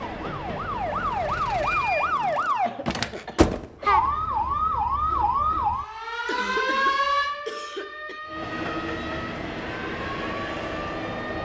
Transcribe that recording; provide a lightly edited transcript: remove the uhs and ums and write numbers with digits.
(no speech)